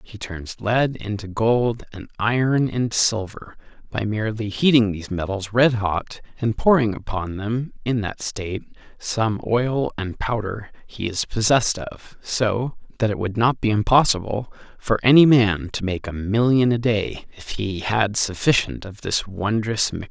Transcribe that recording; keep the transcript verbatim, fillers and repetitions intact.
He turns lead into gold and iron into silver by merely heating these metals red hot and pouring upon them, in that state, some oil and powder he is possessed of, so that it would not be impossible for any man to make a million a day if he had sufficient of this wondrous mixture.